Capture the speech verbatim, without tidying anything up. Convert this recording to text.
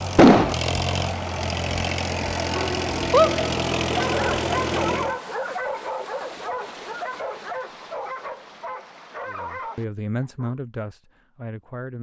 of the immense amount of dust I had acquired in